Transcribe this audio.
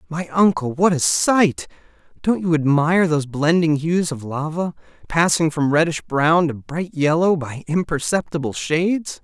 My uncle, what a sight! Don't you admire those blending hues of lava, passing from reddish-brown to bright yellow by imperceptible shades?